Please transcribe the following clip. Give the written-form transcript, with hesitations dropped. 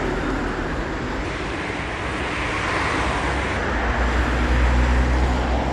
(no speech)